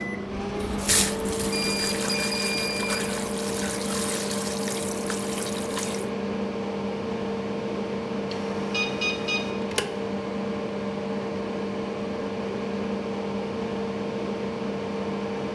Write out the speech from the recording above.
(no speech)